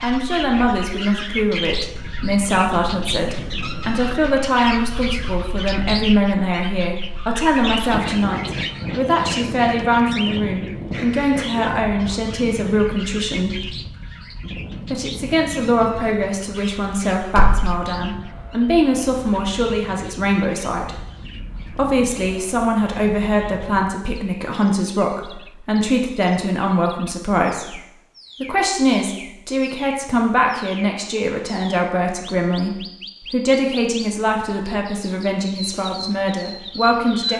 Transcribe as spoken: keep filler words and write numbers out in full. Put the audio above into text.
I'm sure their mothers would not approve of it, Miss Southard had said, and I feel that I am responsible for them every moment they are here. I'll tell them myself tonight. With that she fairly ran from the room, and going to her own shed tears of real contrition. But it's against the law of progress to wish oneself back, smiled Anne, and being a sophomore surely has its rainbow side. Obviously, someone had overheard their plan to picnic at Hunter's Rock, and treated them to an unwelcome surprise. The question is, do we care to come back here next year, returned Alberta grimly, who, dedicating his life to the purpose of avenging his father's murder, welcomed death